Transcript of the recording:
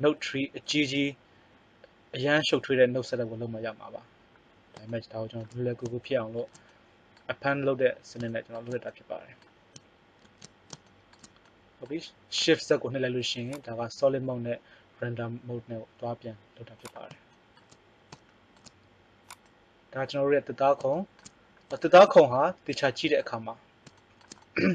note tree GG a yan show tree and no set of Yamaba. I matched out on Google Piano. A pan loaded Senenet and loaded up your body. Shift the Gunilla that was solid mode random mode now to up and load up your body. That's no red the dark home, but the dark home, the Chachida Kama.